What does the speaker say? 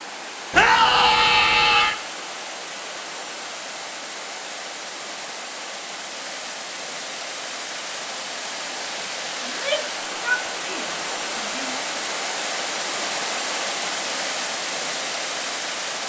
(no speech)